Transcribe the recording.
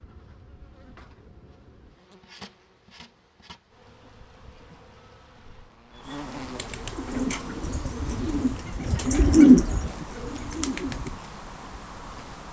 (no speech)